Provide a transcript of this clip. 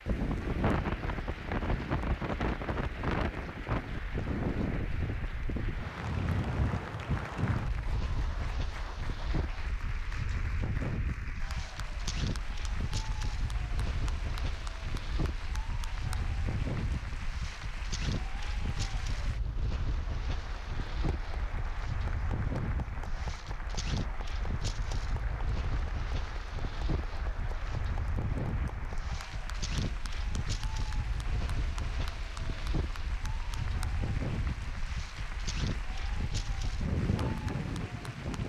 (no speech)